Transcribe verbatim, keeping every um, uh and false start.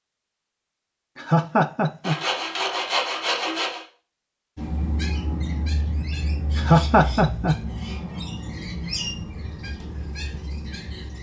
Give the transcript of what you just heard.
(no speech)